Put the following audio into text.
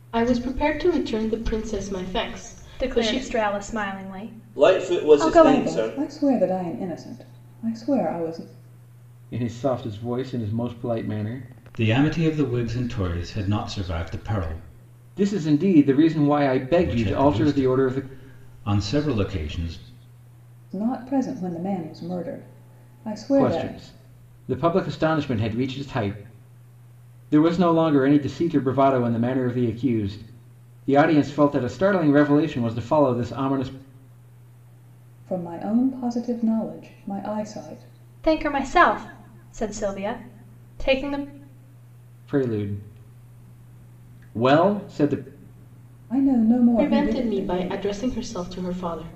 I was prepared to return the princess my thanks, declared Estralla smilingly. Lightfoot was his name, sir. I swear that I am innocent. I swear I wasn't. In his softest voice and his most polite manner. The amity of the Whigs and Tories had not survived the peril. This is indeed the reason why I begged you to alter the order of the... On several occasions. Not present when the man was murdered. I swear Questions. The public astonishment had reached its height. There was no longer any deceit or bravado in the manner of the accused. The audience felt that a startling revelation was to follow this ominous... From my own positive knowledge, my eyesight. Thank her myself, said Sylvia, taking the... Prelude. Well, said the... I know no more... Prevented me by addressing herself to her father.